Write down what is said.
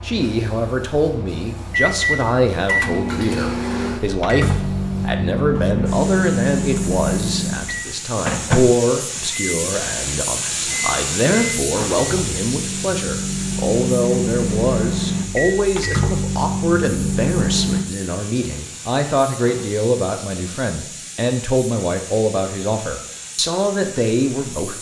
She, however, told me just what I have told Reader. His life had never been other than it was at this time, poor, obscure, and honest. I therefore welcomed him with pleasure, although there was always a sort of awkward embarrassment in our meeting. I thought a great deal about my new friend, and told my wife all about his offer. Saw that they were both